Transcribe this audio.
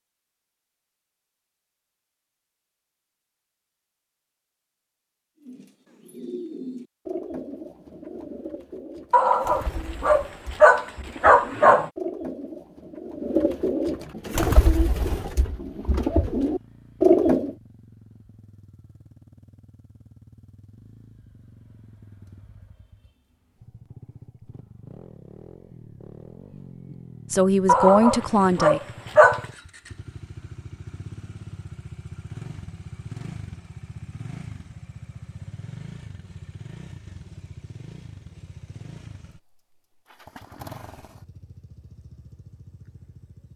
So he was going to Klondike.